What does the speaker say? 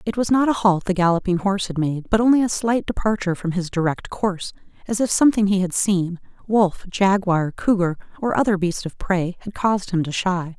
It was not a halt the galloping horse had made, but only a slight departure from his direct course, as if something he had seen, wolf, jaguar, cougar, or other beast of prey, had caused him to shy.